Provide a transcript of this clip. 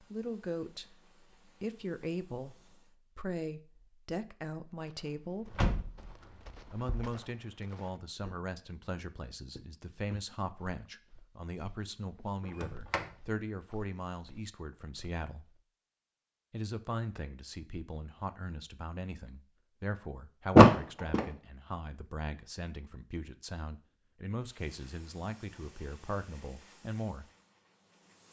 Little goat, if you're able, pray deck out my table. Among the most interesting of all the summer rest and pleasure places is the famous Hop Ranch on the upper Snoqualmie River, 30 or 40 miles eastward from Seattle. It is a fine thing to see people in hot earnest about anything. Therefore, however extravagant and high the brag ascending from Puget Sound, in most cases it is likely to appear pardonable and more.